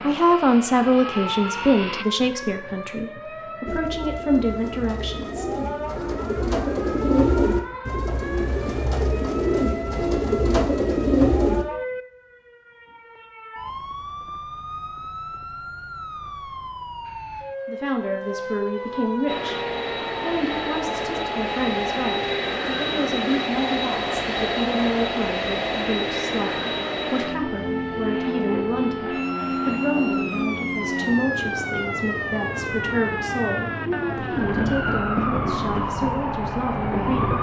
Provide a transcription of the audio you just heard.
I have on several occasions been to the Shakespeare country, approaching it from different directions. The founder of this brewery became rich, and forced his dear friend his wife to videos of beef megalats that repeated mankind with goat slaughter, what Capernaum, were it even in London, could rumble around it as tumultuously as Macbeth's perturbed soul, pained to take down from its shelf Sir Walter's novel of freedom.